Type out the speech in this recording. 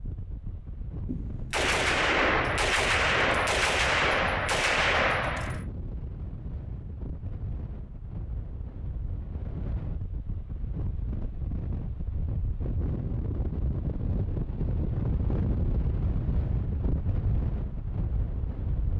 (no speech)